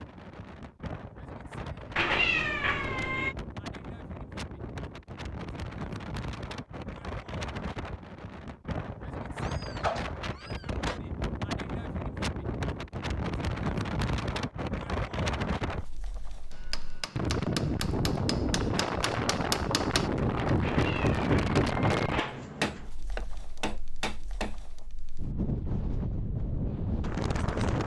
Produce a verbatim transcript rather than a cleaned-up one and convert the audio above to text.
(no speech)